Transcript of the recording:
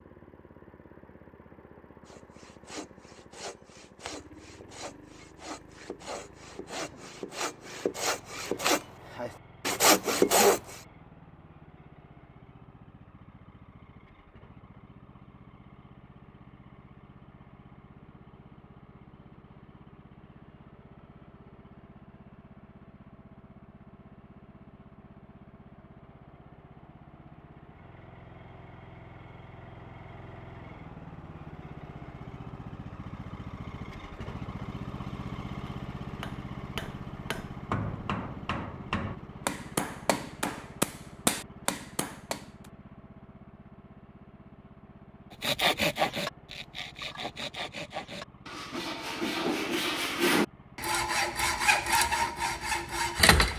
(no speech)